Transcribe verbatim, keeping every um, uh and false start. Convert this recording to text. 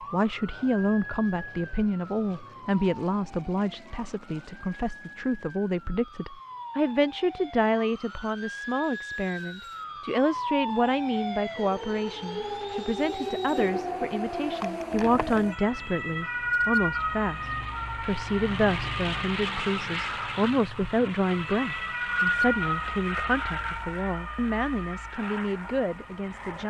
Why should he alone combat the opinion of all, and be at last obliged tacitly to confess the truth of all they predicted? I venture to dilate upon this small experiment, to illustrate what I mean by cooperation, to present it to others for imitation. He walked on desperately, almost fast, proceeded thus for a hundred paces, almost without drawing breath, and suddenly came in contact with the wall. Manliness can be made good against the giant.